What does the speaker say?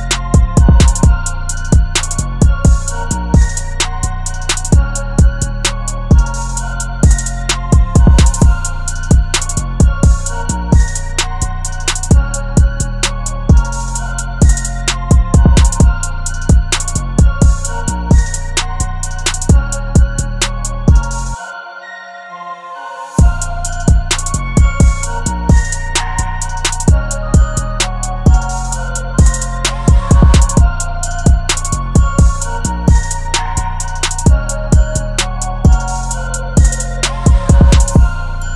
(no speech)